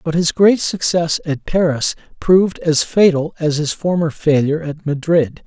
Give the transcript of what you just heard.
But his great success at Paris proved as fatal as his former failure at Madrid.